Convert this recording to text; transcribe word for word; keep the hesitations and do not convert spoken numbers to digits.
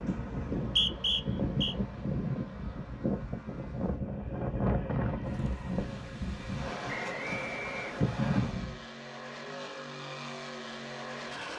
(no speech)